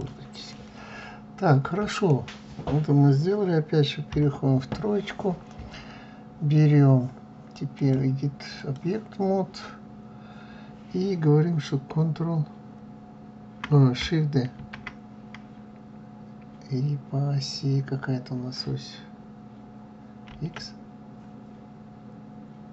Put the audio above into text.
Так, хорошо. Это мы сделали. Опять же переходим в троечку. Берем теперь Edit Object Mode. И говорим, что Shift-D. И по оси какая-то у нас ось X.